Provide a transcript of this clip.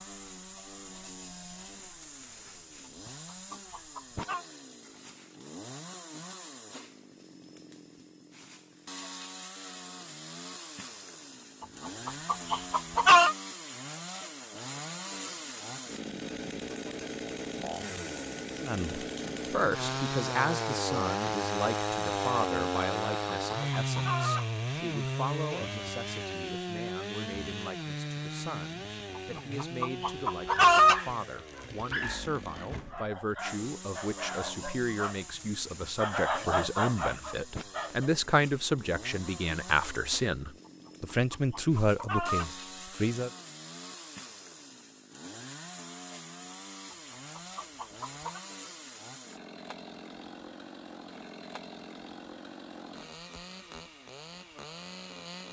First, because as the Son is like to the Father by a likeness of essence, it would follow of necessity, if man were made in likeness to the Son, that he is made to the likeness of the Father. One is servile, by virtue of which a superior makes use of a subject for his own benefit, and this kind of subjection began after sin. The Frenchman threw her a bouquet. Frisa